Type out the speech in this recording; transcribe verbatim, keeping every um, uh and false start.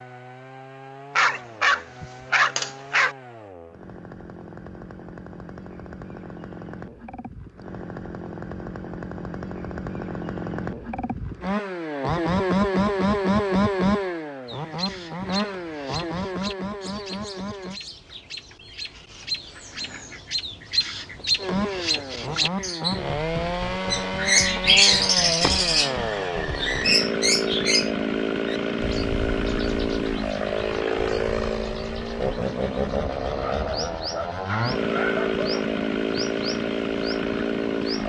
(no speech)